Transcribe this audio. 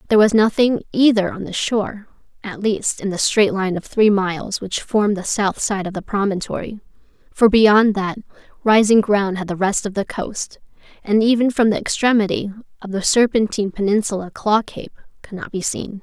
There was nothing either on the shore, at least in the straight line of 3 miles which formed the south side of the promontory, for beyond that, rising ground had the rest of the coast, and even from the extremity of the Serpentine Peninsula Claw Cape could not be seen.